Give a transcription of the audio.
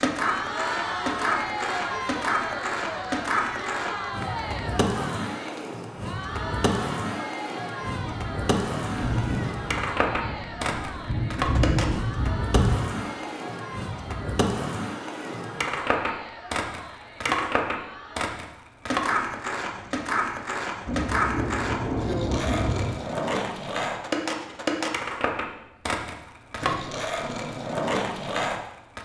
(no speech)